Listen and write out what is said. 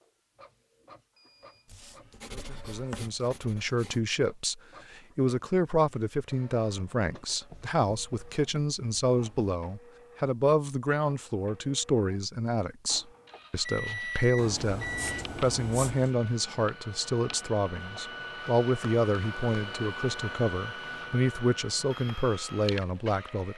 Presented himself to insure 2 ships. It was a clear profit of 15,000 francs. The house, with kitchens and cellars below, had above the ground floor 2 stories and attics. Bristow, pale as death, pressing one hand on his heart to still its throbbings, while with the other he pointed to a crystal cover, beneath which a silken purse lay on a black velvet